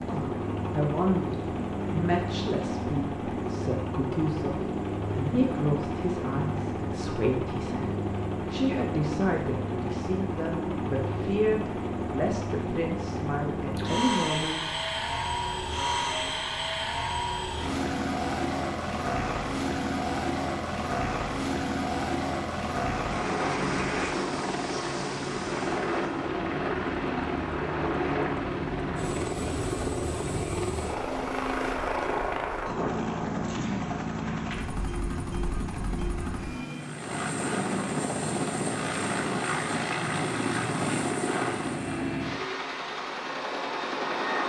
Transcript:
I want matchless food, said Kutuzov, and he closed his eyes and swayed his head. She had decided to deceive them, but feared lest the prince might at any moment